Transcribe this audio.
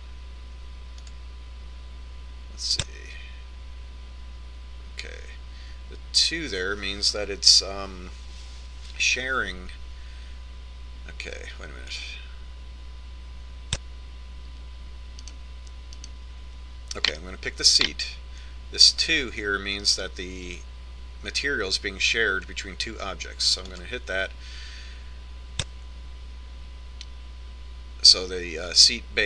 Let's see. Okay, the 2 there means that it's sharing. Okay, wait a minute. Okay, I'm going to pick the seat. This 2 here means that the material is being shared between 2 objects. So I'm going to hit that. So the seat base